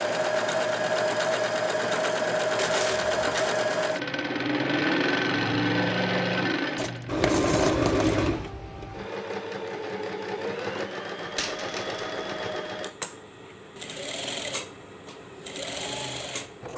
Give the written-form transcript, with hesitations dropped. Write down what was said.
(no speech)